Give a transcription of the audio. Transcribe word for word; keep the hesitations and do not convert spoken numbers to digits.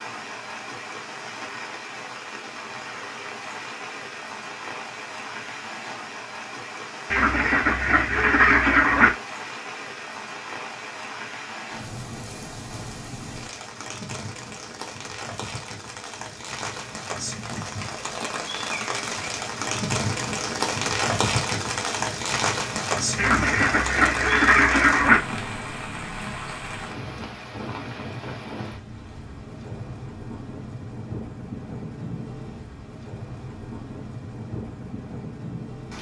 (no speech)